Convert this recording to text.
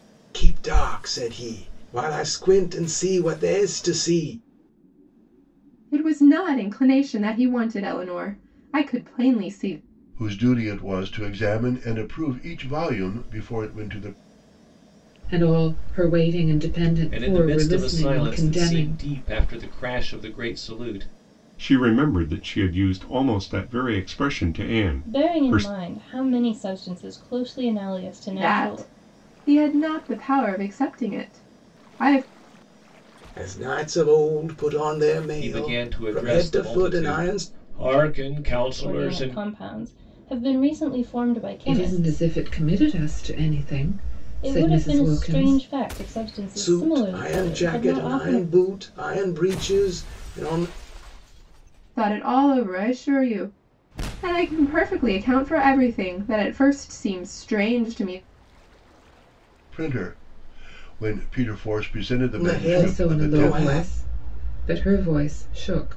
"Keep dark," said he, "while I squint and see what there is to see." It was not inclination that he wanted, Elinor. I could plainly see whose duty it was to examine and approve each volume before it went to the... And all her waiting and dependent poor were listening and condemning. Deep after the crash of the great salute, she remembered that she had used almost that very expression to Anne. Bearing in mind how many substances closely analogous to natural... That he had not the power of accepting it. As knights of old put on their mail, he began to address the foot and irons. Hearken, counselors and compounds have been recently formed by chemists. It isn't as if it committed us to anything. It would have been a strange fact if substances similar to iron jacket, iron boot, iron breeches, and on... Thought it all over, I assure you. And I can perfectly account for everything that at first seems strange to me. Printer, when Peter Force presented the manuscript of the death, but her voice shook.